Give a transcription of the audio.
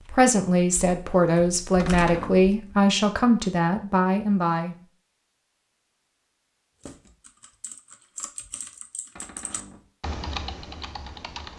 "Presently," said Porthos phlegmatically. "I shall come to that by and by."